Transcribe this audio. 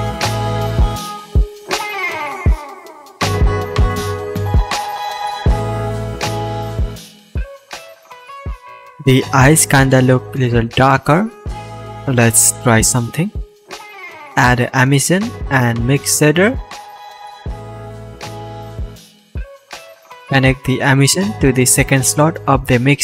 The eyes kinda look a little darker. Let's try something. Add emission and mix shader. Connect the emission to the second slot of the mix